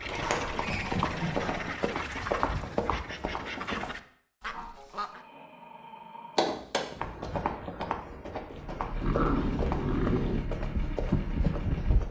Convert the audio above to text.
(no speech)